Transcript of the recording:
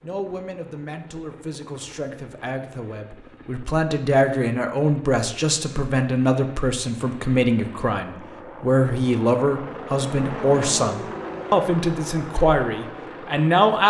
No women of the mental or physical strength of Agatha Webb would plant a dagger in her own breast just to prevent another person from committing a crime, were he lover, husband, or son. Off into this inquiry, and now